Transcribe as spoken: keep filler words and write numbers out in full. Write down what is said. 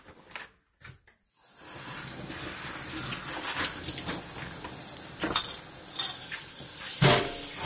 (no speech)